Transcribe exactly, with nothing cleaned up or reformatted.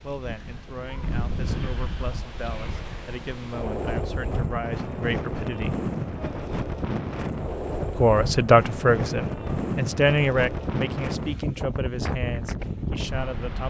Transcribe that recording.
Well then, in throwing out this overplus of ballast, at a given moment I am certain to rise with great rapidity." "Of course," said Doctor Ferguson; and, standing erect, making a speaking trumpet of his hands, he shouted at the top of his voice, "Now, then!